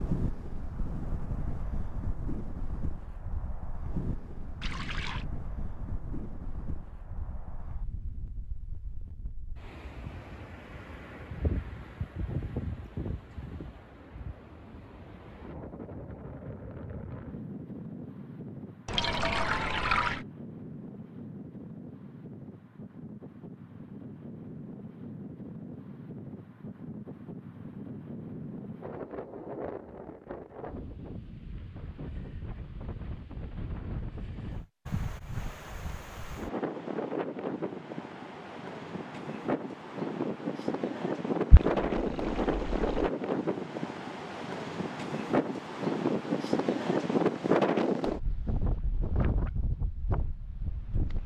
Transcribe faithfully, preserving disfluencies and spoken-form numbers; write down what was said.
(no speech)